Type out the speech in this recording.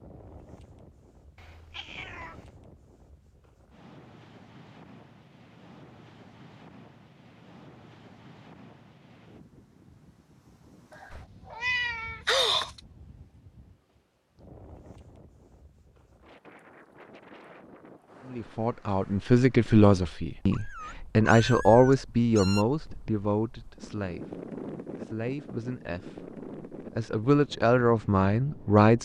Fought out in physical philosophy, and I shall always be your most devoted slave. Slave with an F. As a village elder of mine writes